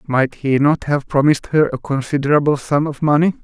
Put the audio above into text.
Might he not have promised her a considerable sum of money?